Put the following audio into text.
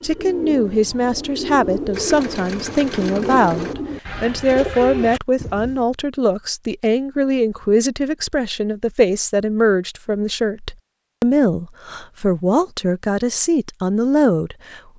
Chicken knew his master's habit of sometimes thinking aloud, and therefore met with unaltered looks the angrily inquisitive expression of the face that emerged from the shirt. The mill, for Walter got a seat on the load,